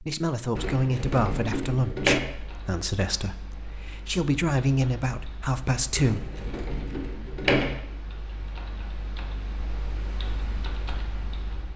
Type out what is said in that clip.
"Miss Mallathorpe's going into Barford after lunch," answered Esther. "She'll be driving in about 2:30.